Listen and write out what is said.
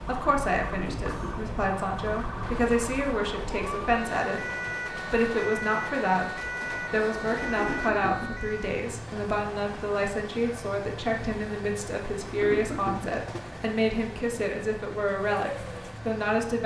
Of course I have finished it, replied Sancho, because I see your worship takes offense at it. But if it was not for that, there was work enough cut out for 3 days, and about enough the licentiate sword that checked him in the midst of his furious onset, and made him kiss it as if it were a relic, though not as